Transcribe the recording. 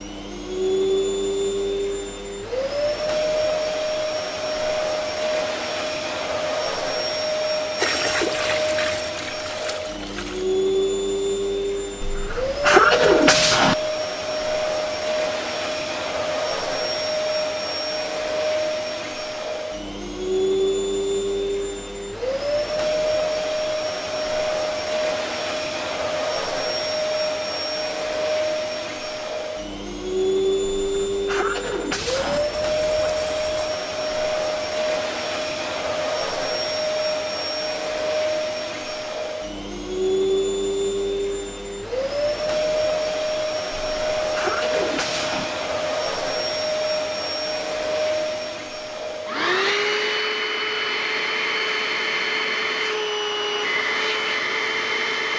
(no speech)